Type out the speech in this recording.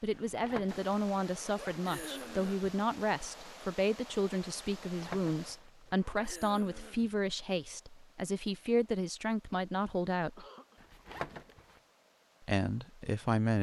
But it was evident that Onawandah suffered much, though he would not rest, forbade the children to speak of his wounds, and pressed on with feverish haste, as if he feared that his strength might not hold out. And, if I manage